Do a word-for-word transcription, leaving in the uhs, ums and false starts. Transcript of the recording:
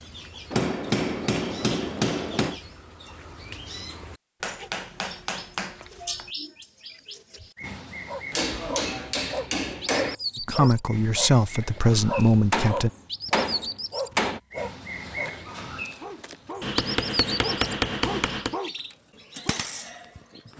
Comical yourself at the present moment, Captain.